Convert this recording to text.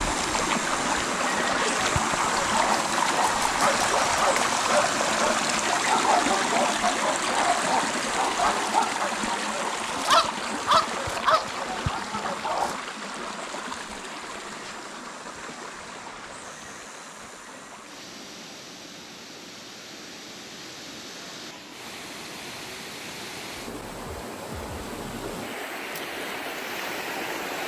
(no speech)